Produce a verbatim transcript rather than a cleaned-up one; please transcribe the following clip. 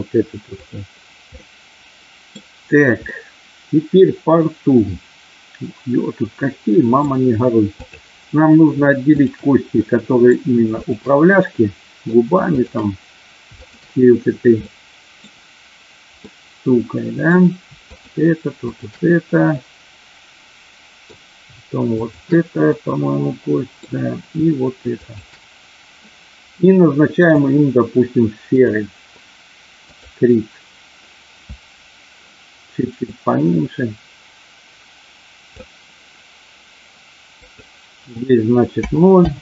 Вот этот вот. Так, теперь порту. Ё, тут костей, мама не горой. Нам нужно отделить кости, которые именно управляшки, губами там, и вот этой штукой, да. Это, тут вот это. Потом вот это, по-моему, кость, да, и вот это. И назначаем им, допустим, сферы. Крит. Чуть-чуть поменьше. Здесь, значит, ноль.